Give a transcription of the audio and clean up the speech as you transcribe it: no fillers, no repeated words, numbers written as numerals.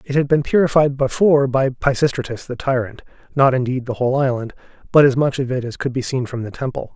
It had been purified before by Pisistratus the tyrant, not indeed the whole island, but as much of it as could be seen from the temple.